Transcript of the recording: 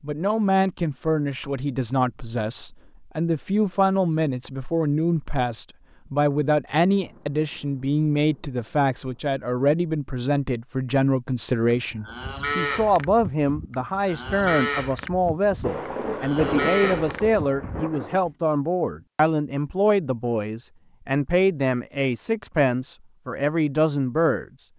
But no man can furnish what he does not possess, and the few final minutes before noon passed by without any addition being made to the facts which had already been presented for general consideration. He saw above him the high stern of a small vessel, and with the aid of a sailor he was helped on board. Ryland employed the boys, and paid them a 6d for every dozen birds,